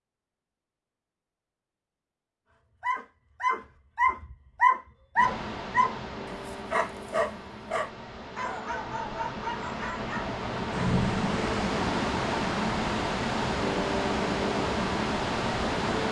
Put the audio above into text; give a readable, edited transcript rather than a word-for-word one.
(no speech)